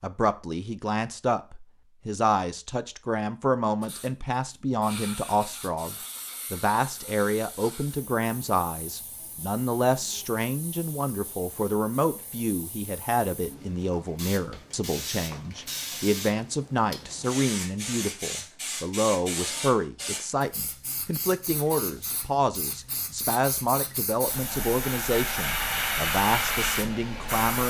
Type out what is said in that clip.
Abruptly, he glanced up. His eyes touched Graham for a moment and passed beyond him to Ostrog. The vast area opened to Graham's eyes, none the less strange and wonderful for the remote view he had had of it in the oval mirror. Visible change. The advance of night, serene and beautiful. Below was hurry, excitement, conflicting orders, pauses, spasmodic developments of organization, a vast ascending clamor